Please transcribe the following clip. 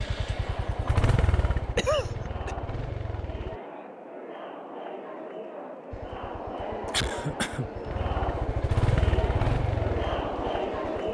(no speech)